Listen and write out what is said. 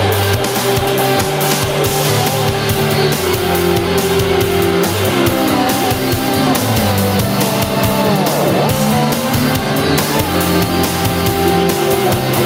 (no speech)